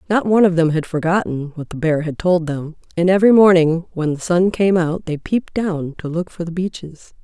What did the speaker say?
Not one of them had forgotten what the bear had told them, and every morning when the sun came out, they peeped down to look for the beeches.